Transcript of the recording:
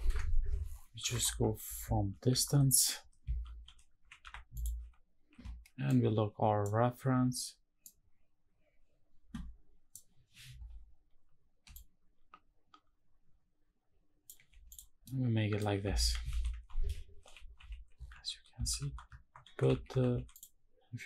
just go from distance and we look our reference. We make it like this. As you can see, but if